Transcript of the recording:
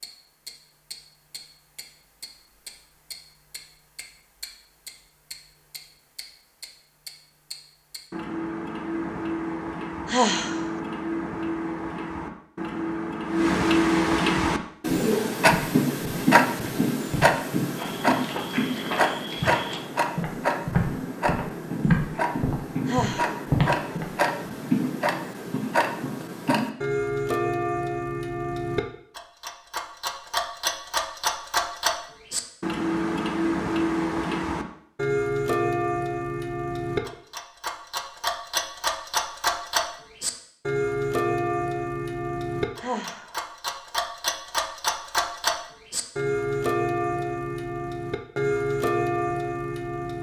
(no speech)